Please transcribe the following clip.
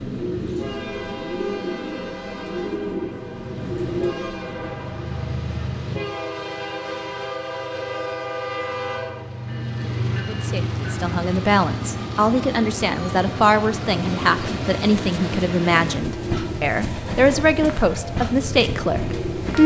Safety still hung in the balance. All he could understand was that a far worse thing had happened than anything he could have imagined. There was a regular post of mistake clerk.